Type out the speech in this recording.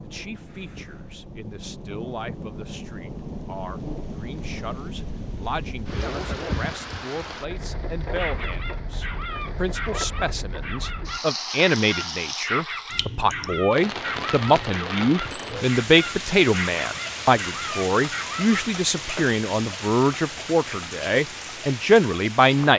The chief features in the still life of the street are green shutters, lodging bills, brass floor plates, and bell handles. Principal specimens of animated nature, the pot boy, the muffin youth, and the baked potato man, migratory, usually disappearing on the verge of quarter day, and generally by night.